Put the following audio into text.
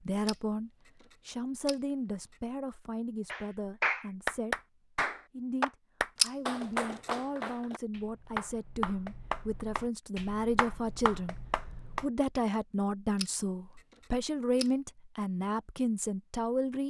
Thereupon, Shams al-Din despaired of finding his brother and said, "Indeed, I went beyond all bounds in what I said to him with reference to the marriage of our children. Would that I had not done so. Special raiment and napkins and towelry